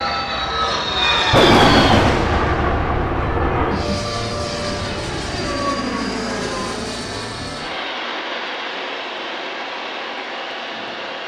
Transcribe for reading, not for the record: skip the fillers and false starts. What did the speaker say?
(no speech)